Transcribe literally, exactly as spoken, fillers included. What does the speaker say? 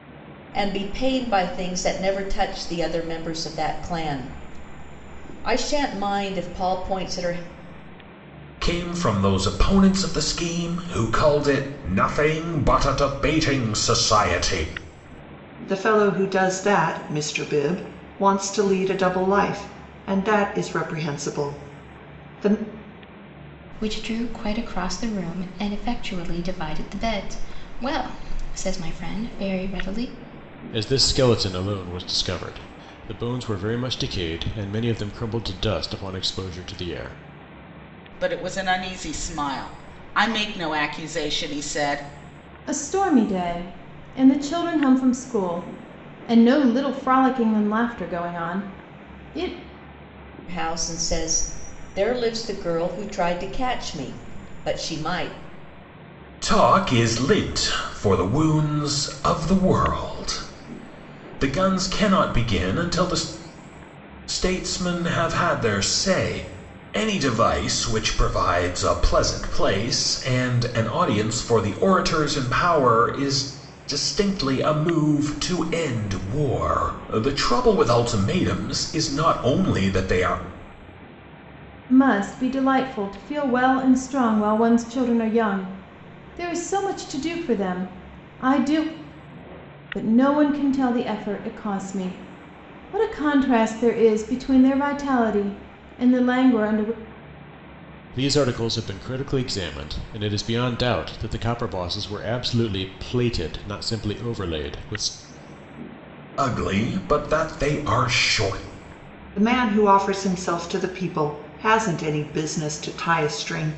and be paid by things that never touch the other members of that clan. I shan't mind if Paul points at her came from those opponents of the scheme who called it nothing but a debating society. The fellow who does that, Mister Bibb, wants to lead a double life, and that is reprehensible. The which drew quite across the room and effectually divided the beds. Well, says my friend, very readily. As this skeleton alone was discovered, the bones were very much decayed, and many of them crumbled to dust upon exposure to the air. But it was an uneasy smile. I make no accusation, he said. A stormy day, and the children home from school, and no little frolicking and laughter going on. It house and says, there lives the girl who tried to catch me, but she might. Talk is lint for the wounds of the world. The guns cannot begin until the statesmen have had their say. Any device which provides a pleasant place and an audience for the orators in power is distinctly a move to end war. The trouble with ultimatums is not only that they are must be delightful to feel well and strong while one's children are young. There is so much to do for them. I do, but no one can tell the effort it costs me. What a contrast there is between their vitality and the languor under which. These articles have been critically examined, and it is beyond doubt that the copper bosses were absolutely plated, not simply overlaid, with ugly, but that they are short. The man who offers himself to the people hasn't any business to tie a string